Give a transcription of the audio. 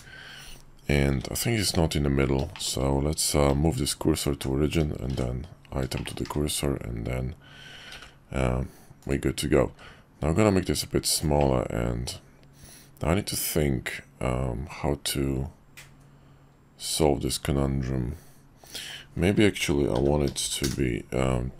And I think it's not in the middle, so let's move this cursor to origin and then item to the cursor, and then we're good to go. Now I'm gonna make this a bit smaller, and now I need to think how to solve this conundrum. Maybe actually I want it to be